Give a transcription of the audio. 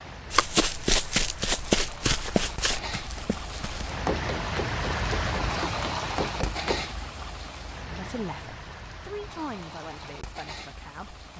At 11. 3 times I went to the expense of a cab.